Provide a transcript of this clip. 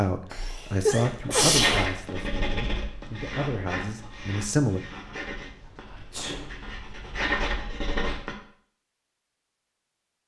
out. I saw through other paths into other houses in a similar.